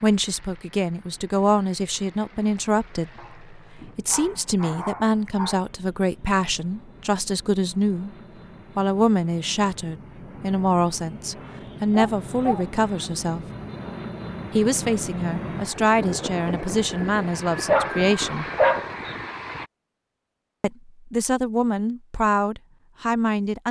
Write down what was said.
When she spoke again, it was to go on as if she had not been interrupted. It seems to me that man comes out of a great passion, just as good as new, while a woman is shattered, in a moral sense, and never fully recovers herself. He was facing her, astride his chair in a position man has loved since creation. But this other woman, proud, high-minded,